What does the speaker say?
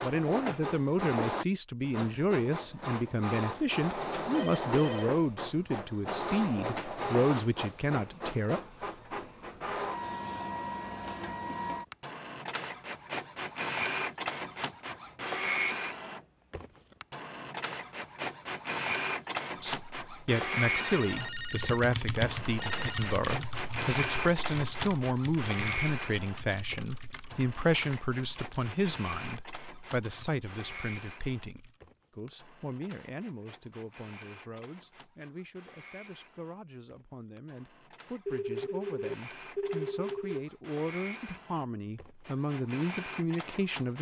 But in order that the motor may cease to be injurious and become beneficent, we must build roads suited to its speed, roads which it cannot tear up. Yet Maxilli, the seraphic aesthete of Edinburgh, has expressed in a still more moving and penetrating fashion the impression produced upon his mind by the sight of this primitive painting. Or mere animals to go upon those roads, and we should establish garages upon them and footbridges over them, and so create order and harmony among the means of communication of